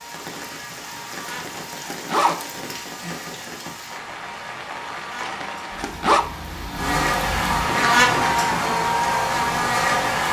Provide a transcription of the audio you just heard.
(no speech)